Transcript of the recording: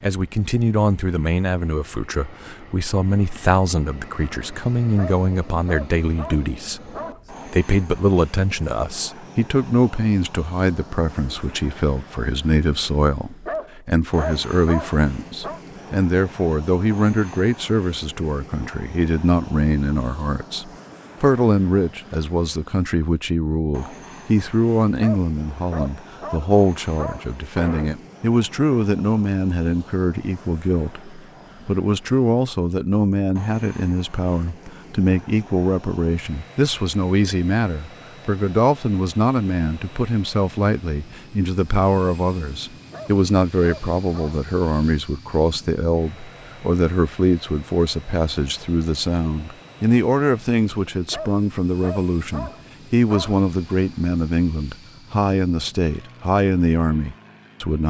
As we continued on through the main avenue of Phutra, we saw many thousand of the creatures coming and going upon their daily duties. They paid but little attention to us. He took no pains to hide the preference which he felt for his native soil and for his early friends, and therefore, though he rendered great services to our country, he did not reign in our hearts. Fertile and rich as was the country which he ruled, he threw on England and Holland the whole charge of defending it. It was true that no man had incurred equal guilt, but it was true also that no man had it in his power to make equal reparation. This was no easy matter, for Godolphin was not a man to put himself lightly into the power of others. It was not very probable that her armies would cross the Elbe, or that her fleets would force a passage through the Sound. In the order of things which had sprung from the Revolution, he was one of the great men of England, high in the state, high in the army. Would not